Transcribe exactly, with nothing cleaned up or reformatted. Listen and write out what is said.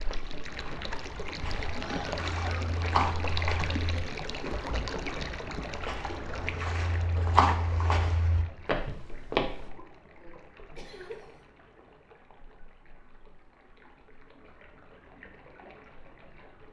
(no speech)